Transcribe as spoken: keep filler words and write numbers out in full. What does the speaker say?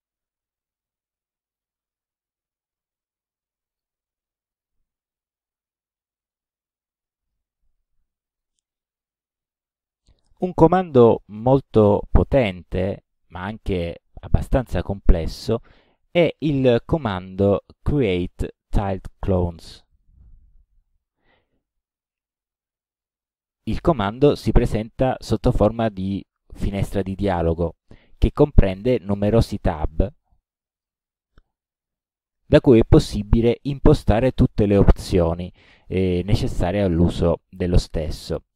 Un comando molto potente, ma anche abbastanza complesso, è il comando create tiled clones. Il comando si presenta sotto forma di finestra di dialogo che comprende numerosi tab da cui è possibile impostare tutte le opzioni eh, necessarie all'uso dello stesso.